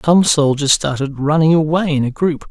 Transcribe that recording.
Some soldiers started running away in a group.